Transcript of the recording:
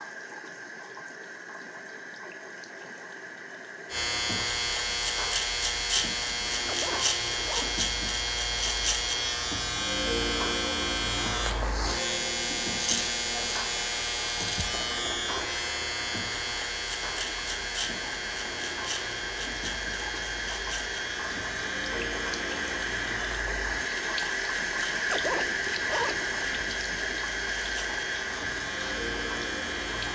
(no speech)